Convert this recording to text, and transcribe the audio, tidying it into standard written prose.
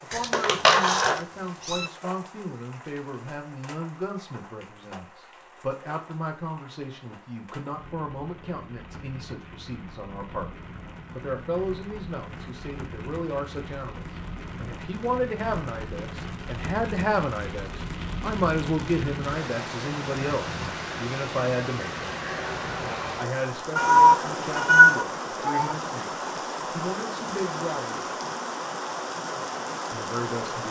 Upon my return, I found quite a strong feeling in favor of having the young gunsmith represent us. But after my conversation with you, could not for a moment countenance any such proceedings on our part. But there are fellows in these mountains who say that there really are such animals, and if he wanted to have an ibex, and had to have an ibex, I might as well give him an ibex as anybody else, even if I had to make him. I had a special order from the chap in New York to steer him a snake. He wanted some big, rowdy, in the very best condition.